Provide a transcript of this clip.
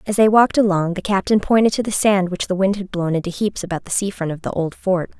As they walked along, the captain pointed to the sand which the wind had blown into heaps about the seafront of the old fort.